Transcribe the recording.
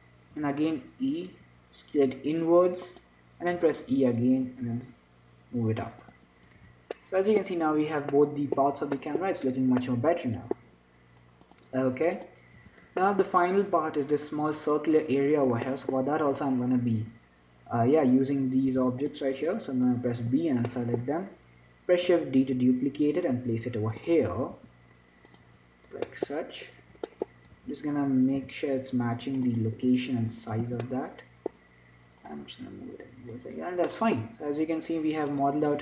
and again E, scale it inwards, and then press E again and then move it up. So as you can see, now we have both the parts of the camera. It's looking much more better now. Okay, now the final part is this small circular area over here. So for that also I'm going to be using these objects right here. So I'm going to press B and select them, press Shift D to duplicate it and place it over here like such. I'm just going to make sure it's matching the location and size of that. I'm just going to move it inwards again, and that's fine. So as you can see, we have modeled out